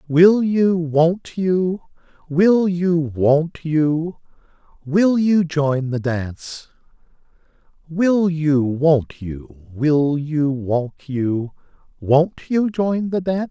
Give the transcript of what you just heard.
Will you, won't you? Will you, won't you? Will you join the dance? Will you, won't you? Will you, won't you? Won't you join the dance?